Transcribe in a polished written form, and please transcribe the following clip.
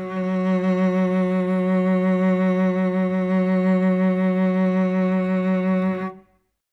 (no speech)